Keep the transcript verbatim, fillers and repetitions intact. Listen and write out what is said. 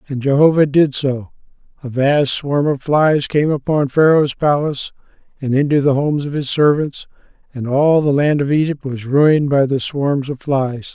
And Jehovah did so. A vast swarm of flies came upon Pharaoh's palace and into the homes of his servants, and all the land of Egypt was ruined by the swarms of flies.